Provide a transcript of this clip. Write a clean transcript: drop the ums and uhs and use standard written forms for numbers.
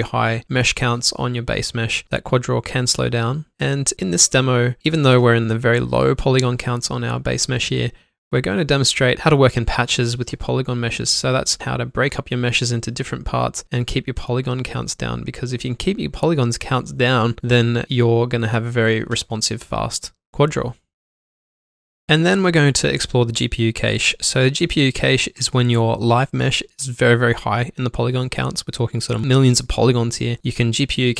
high mesh counts on your base mesh, that quad draw can slow down. And in this demo, even though we're in the very low polygon counts on our base mesh here, we're going to demonstrate how to work in patches with your polygon meshes. So that's how to break up your meshes into different parts and keep your polygon counts down, because if you can keep your polygons counts down, then you're going to have a very responsive, fast quad draw. And then we're going to explore the GPU cache. So GPU cache is when your live mesh is very, very high in the polygon counts. We're talking sort of millions of polygons here. You can GPU